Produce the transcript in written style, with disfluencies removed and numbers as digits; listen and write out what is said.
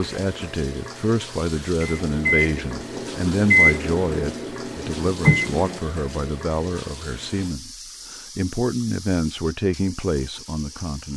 was agitated, first by the dread of an invasion, and then by joy at deliverance wrought for her by the valor of her seamen. Important events were taking place on the continent.